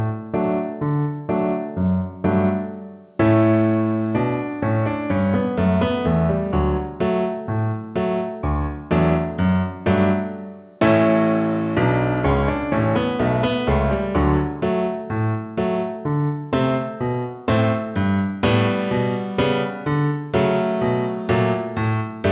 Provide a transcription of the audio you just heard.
(no speech)